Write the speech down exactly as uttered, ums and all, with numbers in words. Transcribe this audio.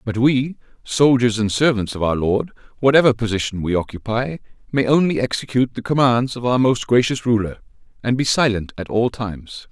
But we, soldiers and servants of our Lord, whatever position we occupy, may only execute the commands of our most gracious ruler, and be silent at all times.